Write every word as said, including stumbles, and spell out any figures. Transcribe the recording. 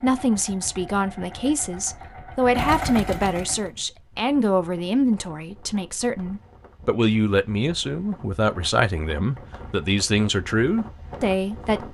Nothing seems to be gone from the cases, though I'd have to make a better search and go over the inventory to make certain. But will you let me assume, without reciting them, that these things are true? Say that